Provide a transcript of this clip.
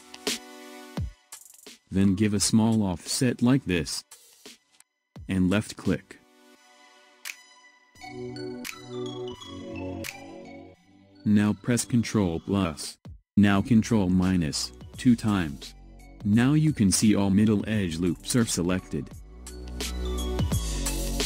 Then give a small offset like this. And left click. Now press Ctrl+. Now Ctrl- 2 times. Now you can see all middle edge loops are selected.